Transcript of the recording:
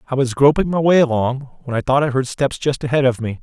I was groping my way along when I thought I heard steps just ahead of me.